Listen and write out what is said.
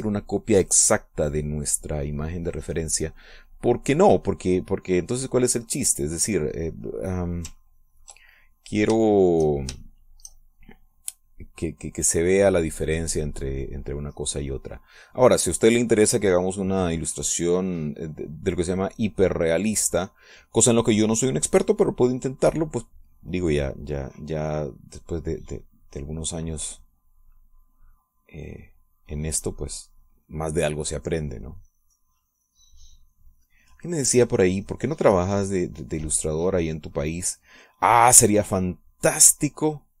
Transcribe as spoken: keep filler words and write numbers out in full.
ser una copia exacta de nuestra imagen de referencia. ¿Por qué no? Porque, porque entonces, ¿cuál es el chiste? Es decir, eh, um, quiero que, que, que se vea la diferencia entre, entre una cosa y otra. Ahora, si a usted le interesa que hagamos una ilustración de, de lo que se llama hiperrealista, cosa en lo que yo no soy un experto, pero puedo intentarlo, pues digo, ya, ya, ya después de, de, de algunos años eh, en esto, pues más de algo se aprende, ¿no? Y me decía por ahí, ¿por qué no trabajas de, de, de ilustrador ahí en tu país? Ah, sería fantástico